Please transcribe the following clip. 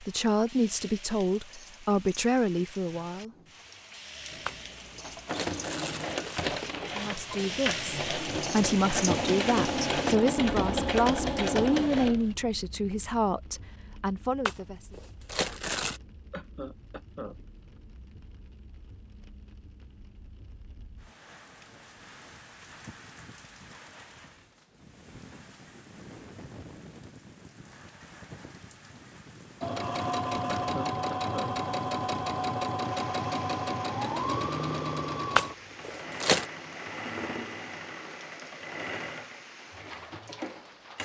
The child needs to be told arbitrarily for a while. He must do this, and he must not do that. So Isumbras clasped his only remaining treasure to his heart and followed the vessel.